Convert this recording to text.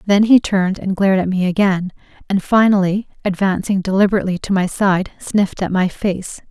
Then he turned and glared at me again, and finally, advancing deliberately to my side, sniffed at my face.